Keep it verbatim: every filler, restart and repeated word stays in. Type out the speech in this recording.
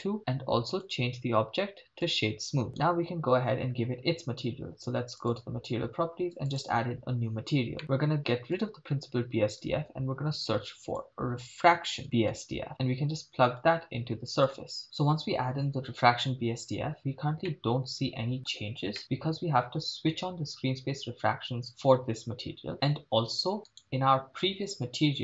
to and also change the object to shade smooth. Now we can go ahead and give it its material. So let's go to the material properties and just add in a new material. We're going to get rid of the principled B S D F and we're going to search for a refraction B S D F, and we can just plug that into the surface. So once we add in the refraction B S D F, we currently don't see any changes because we have to switch on the screen space refractions for this material, and also in our previous material